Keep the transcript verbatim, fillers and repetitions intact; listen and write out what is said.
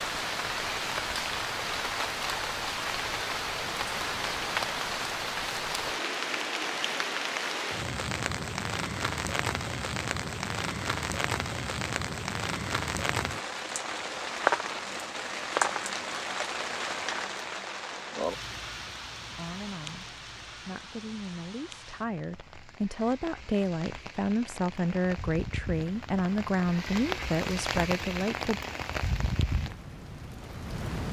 Getting in the least tired until about daylight, he found himself under a great tree, and on the ground beneath it was spread a delightful